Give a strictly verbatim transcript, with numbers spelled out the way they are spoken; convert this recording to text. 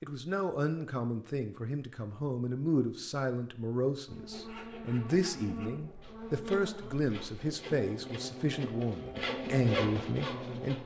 It was no uncommon thing for him to come home in a mood of silent moroseness, and this evening the first glimpse of his face was sufficient warning. Angry with me, and